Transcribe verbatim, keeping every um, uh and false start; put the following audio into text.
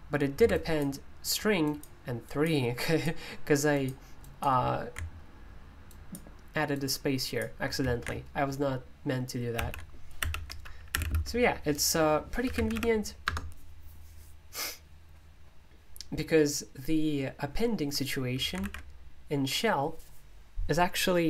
but it did append string and three because I uh, added a space here accidentally. I was not meant to do that. So yeah, it's uh, pretty convenient because the appending situation in shell is actually